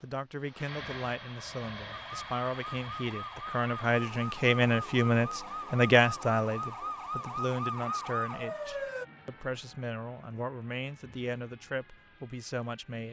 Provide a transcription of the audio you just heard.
The doctor rekindled the light in the cylinder. The spiral became heated. The current of hydrogen came in a few minutes, and the gas dilated, but the balloon did not stir an inch. The precious mineral, and what remains at the end of the trip will be so much made.